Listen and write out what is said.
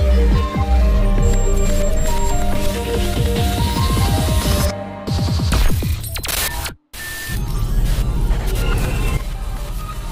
(no speech)